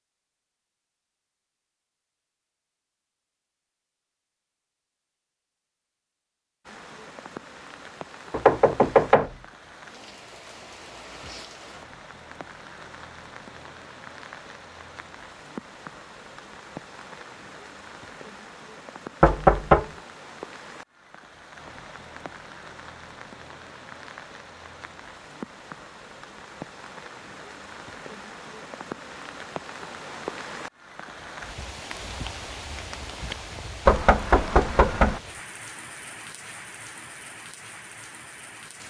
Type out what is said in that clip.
(no speech)